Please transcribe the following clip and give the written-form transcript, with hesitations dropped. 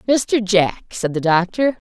"Mr. Jack," said the doctor,